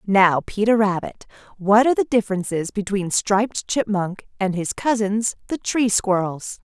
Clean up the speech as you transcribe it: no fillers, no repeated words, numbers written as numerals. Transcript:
Now, Peter Rabbit, what are the differences between Striped Chipmunk and his cousins, the tree squirrels?